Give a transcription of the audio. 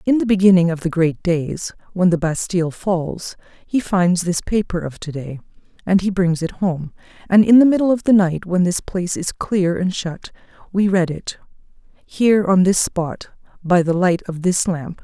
In the beginning of the great days, when the Bastille falls, he finds this paper of today, and he brings it home, and in the middle of the night, when this place is clear and shut, we read it. Here on this spot, by the light of this lamp,